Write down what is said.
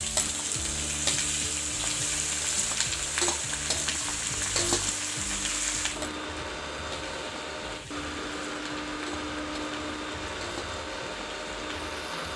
(no speech)